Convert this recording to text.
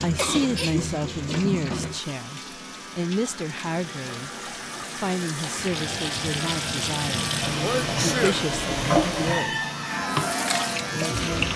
I seated myself in the nearest chair, and Mr. Hargrave, finding his services were not desired, judiciously withdrew.